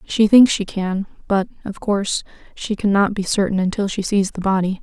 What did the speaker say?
She thinks she can, but, of course, she cannot be certain until she sees the body.